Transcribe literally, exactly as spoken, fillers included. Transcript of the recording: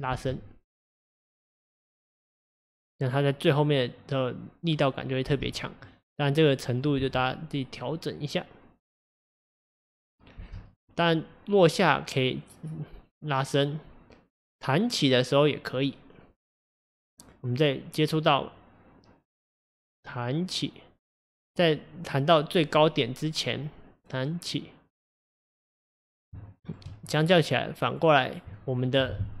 拉伸，那它在最后面的力道感就会特别强。当然这个程度就大家自己调整一下。当然落下可以拉伸，弹起的时候也可以。我们再接触到弹起，在弹到最高点之前弹起，相较起来，反过来我们的